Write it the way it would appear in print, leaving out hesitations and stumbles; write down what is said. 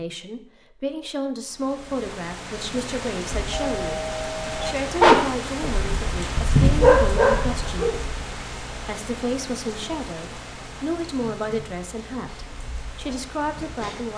being shown the small photograph which Mr. Graves had shown me. She identified the woman in the group as being the woman in question. As the face was in shadow, knew it more by the dress and hat. She described the black and white